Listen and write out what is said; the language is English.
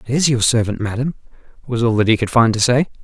"It is your servant, madam," was all that he could find to say.